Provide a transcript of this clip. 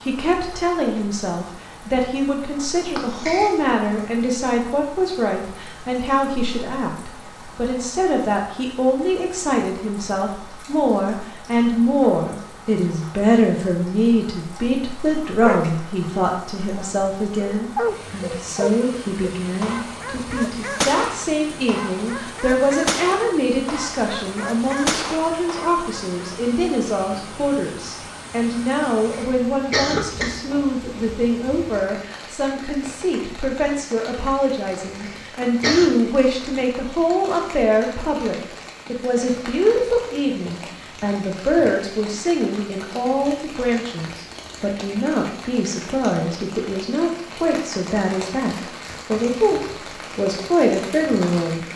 He kept telling himself that he would consider the whole matter and decide what was right and how he should act. But instead of that, he only excited himself more and more. "It is better for me to beat the drum," he thought to himself again, and so he began to beat it. That same evening there was an animated discussion among the squadron's officers in Denísov's quarters. And now, when one wants to smooth the thing over, some conceit prevents your apologizing, and you wish to make the whole affair public. It was a beautiful evening, and the birds were singing in all the branches. But do not be surprised if it was not quite so bad as that, for the wolf was quite a friendly one.